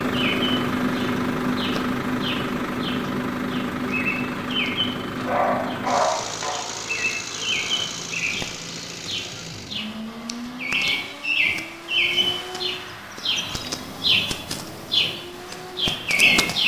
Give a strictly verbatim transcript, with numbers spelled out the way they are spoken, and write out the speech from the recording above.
(no speech)